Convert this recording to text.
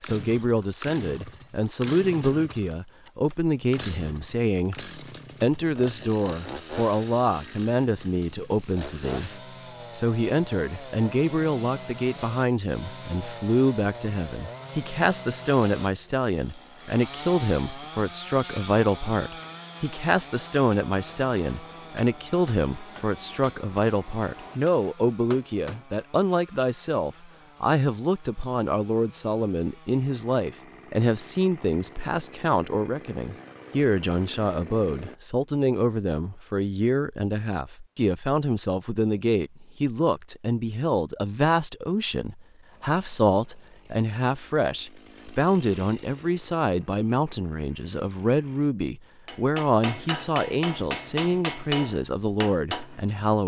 So Gabriel descended, and saluting Bulukiya, opened the gate to him, saying, "Enter this door, for Allah commandeth me to open to thee." So he entered, and Gabriel locked the gate behind him, and flew back to heaven. He cast the stone at my stallion, and it killed him, for it struck a vital part. He cast the stone at my stallion, and it killed him, for it struck a vital part. Know, O Bulukiya, that unlike thyself, I have looked upon our Lord Solomon in his life, and have seen things past count or reckoning. Here Janshah abode, sultaning over them for 1.5 years. Bulukiya found himself within the gate. He looked and beheld a vast ocean, half salt and half fresh, bounded on every side by mountain ranges of red ruby, whereon he saw angels singing the praises of the Lord and hallowing